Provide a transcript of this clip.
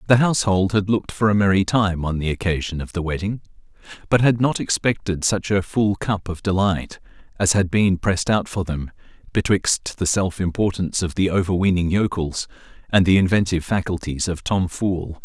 The household had looked for a merry time on the occasion of the wedding, but had not expected such a full cup of delight as had been pressed out for them betwixt the self-importance of the overweening yokels and the inventive faculties of Tom Fool.